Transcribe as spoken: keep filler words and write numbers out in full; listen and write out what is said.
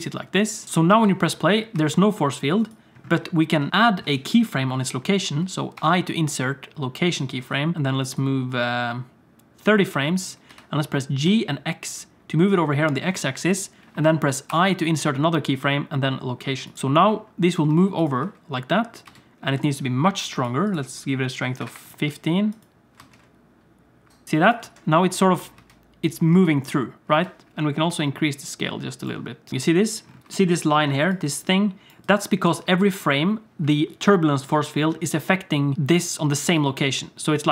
it like this. So now when you press play, there's no force field, but we can add a keyframe on its location. So I to insert location keyframe, and then let's move um, thirty frames, and let's press G and X to move it over here on the X-axis, and then press I to insert another keyframe, and then location. So now this will move over like that, and it needs to be much stronger. Let's give it a strength of fifteen. See that? Now it's sort of, it's moving through, right? And we can also increase the scale just a little bit. You see this? See this line here, this thing? That's because every frame, the turbulence force field is affecting this on the same location. So it's like